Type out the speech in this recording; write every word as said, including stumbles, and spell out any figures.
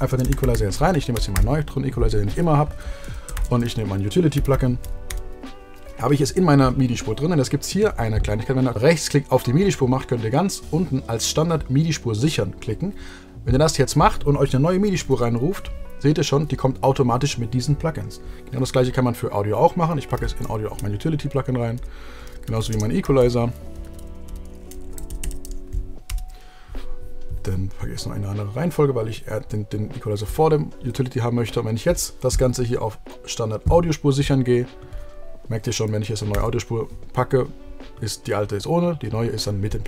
einfach den Equalizer jetzt rein. Ich nehme jetzt hier meinen Neutron Equalizer, den ich immer habe. Und ich nehme mein Utility-Plugin. Habe ich es in meiner MIDI-Spur drin. Und jetzt gibt es hier eine Kleinigkeit. Wenn ihr Rechtsklick auf die MIDI-Spur macht, könnt ihr ganz unten als Standard MIDI-Spur sichern klicken. Wenn ihr das jetzt macht und euch eine neue MIDI-Spur reinruft, seht ihr schon, die kommt automatisch mit diesen Plugins. Genau das gleiche kann man für Audio auch machen. Ich packe jetzt in Audio auch mein Utility-Plugin rein. Genauso wie mein Equalizer. Dann packe ich jetzt noch eine andere Reihenfolge, weil ich den, den Equalizer vor dem Utility haben möchte. Und wenn ich jetzt das Ganze hier auf Standard Audiospur sichern gehe, merkt ihr schon, wenn ich jetzt eine neue Audiospur packe, ist die alte ist ohne, die neue ist dann mit dem